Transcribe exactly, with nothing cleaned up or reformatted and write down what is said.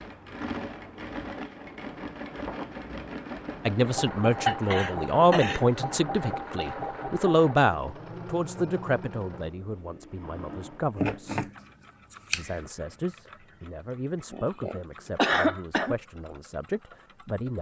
Magnificent merchant lord on the arm, and pointed significantly, with a low bow, towards the decrepit old lady who had once been my mother's governess. His ancestors, he never even spoke of them except when he was questioned on the subject, but he never